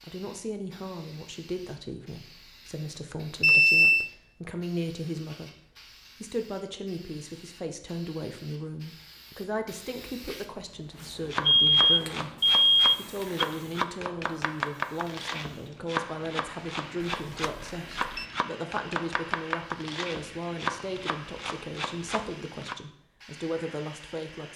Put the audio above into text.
"I do not see any harm in what she did that evening," said Mr. Thornton, getting up and coming near to his mother. He stood by the chimney-piece with his face turned away from the room. "Because I distinctly put the question to the surgeon of the infirmary. He told me there was an internal disease of long standing caused by Leonard's habit of drinking to excess, but the fact of his becoming rapidly worse while in a state of intoxication settled the question as to whether the last fatal